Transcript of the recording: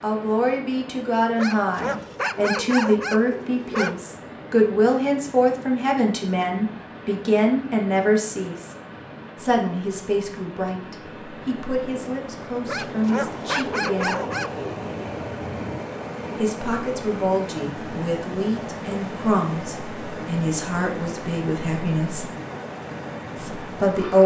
All glory be to God on high, and to the earth be peace, goodwill henceforth from heaven to men, begin and never cease. Suddenly his face grew bright. He put his lips close to Ernie's cheek again. His pockets were bulgy with wheat and crumbs, and his heart was big with happiness. But the